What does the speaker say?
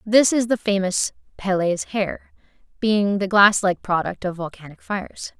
This is the famous Pele's hair, being the glass-like product of volcanic fires.